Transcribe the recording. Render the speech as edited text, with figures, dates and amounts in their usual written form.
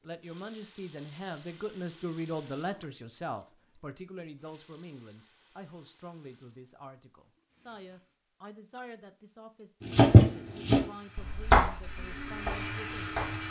Let your Majesty then have the goodness to read all the letters yourself, particularly those from England. I hold strongly to this article. Sire, I desire that this office be granted with the right of reading the correspondence with England.